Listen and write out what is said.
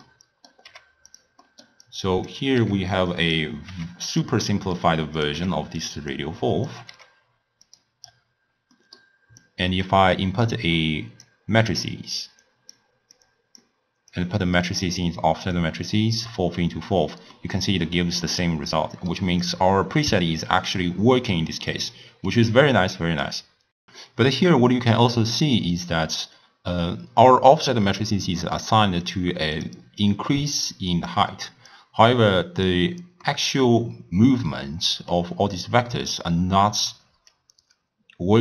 So here we have a super simplified version of this radio valve. And if I input a matrices and put the matrices in offset matrices 4 into 4, you can see it gives the same result, which means our preset is actually working in this case, which is very nice, very nice. But here what you can also see is that our offset matrices is assigned to an increase in height. However, the actual movement of all these vectors are not